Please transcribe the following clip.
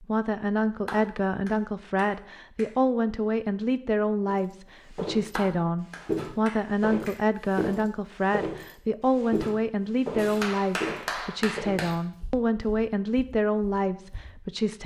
Mother and Uncle Edgar and Uncle Fred, they all went away and lived their own lives, but she stayed on. Mother and Uncle Edgar and Uncle Fred, they all went away and lived their own lives, but she stayed on. All went away and lived their own lives, but she stayed on.